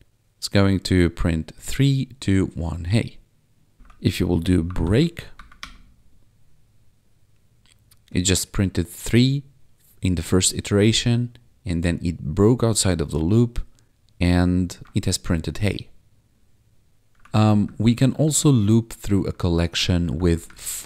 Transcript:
It's going to print 3, 2, 1, hey. If you will do break, it just printed 3 in the first iteration, and then it broke outside of the loop and it has printed hey. We can also loop through a collection with